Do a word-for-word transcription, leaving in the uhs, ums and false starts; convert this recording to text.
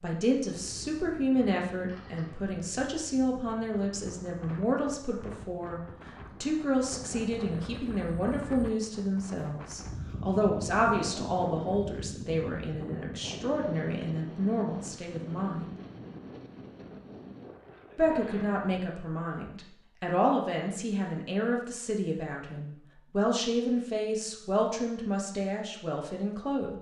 By dint of superhuman effort and putting such a seal upon their lips as never mortals put before, the two girls succeeded in keeping their wonderful news to themselves, although it was obvious to all beholders that they were in an extraordinary and abnormal state of mind. Rebecca could not make up her mind. At all events, he had an air of the city about him, well-shaven face, well-trimmed mustache, well-fitting clothes.